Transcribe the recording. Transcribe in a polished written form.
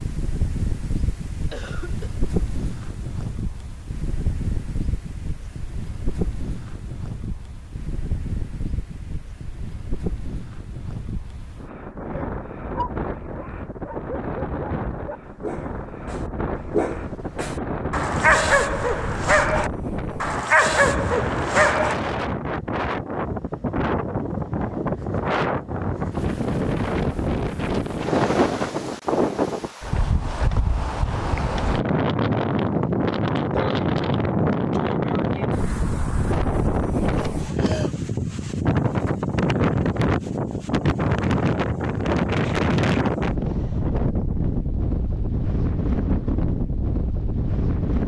(no speech)